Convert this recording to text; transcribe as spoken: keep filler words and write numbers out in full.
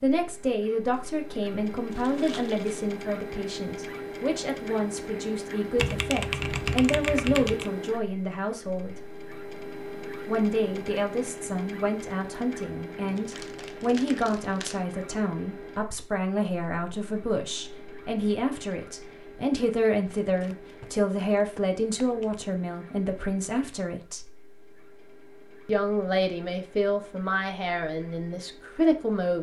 The next day, the doctor came and compounded a medicine for the patient, which at once produced a good effect, and there was no little joy in the household. One day, the eldest son went out hunting, and when he got outside the town, up sprang a hare out of a bush, and he after it, and hither and thither, till the hare fled into a watermill, and the prince after it. Young lady may feel for my heron in this critical moment